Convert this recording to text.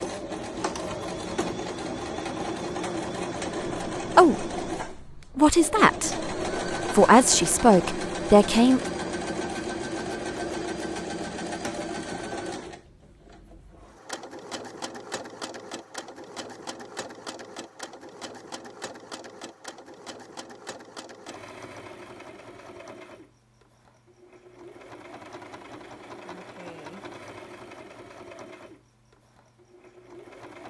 Oh, what is that? For as she spoke, there came...